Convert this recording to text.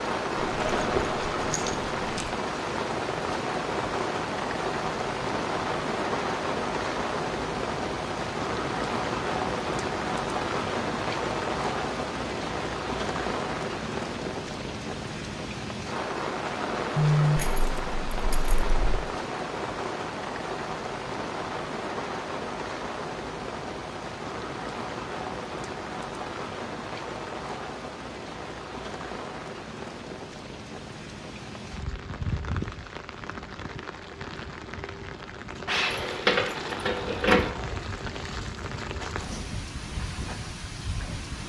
(no speech)